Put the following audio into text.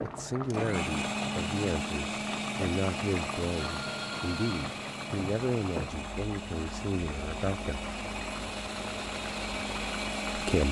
Its singularity of the answers are not his doing. Indeed, he never imagined anything singular about them.